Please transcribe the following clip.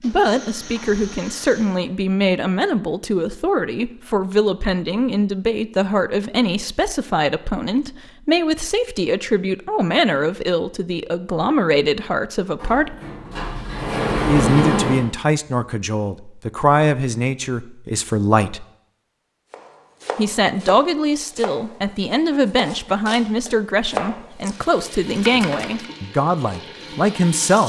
but a speaker who can certainly be made amenable to authority for vilipending in debate the heart of any specified opponent may with safety attribute all manner of ill to the agglomerated hearts of a party. He is neither to be enticed nor cajoled. The cry of his nature is for light. He sat doggedly still at the end of a bench behind Mr. Gresham and close to the gangway. Godlike, like himself.